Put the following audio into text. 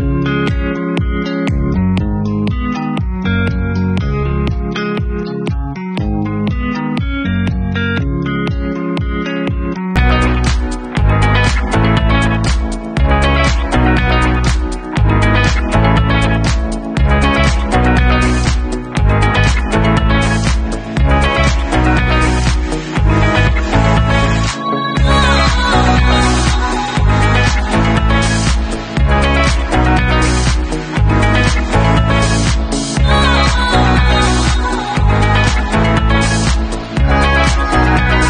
(no speech)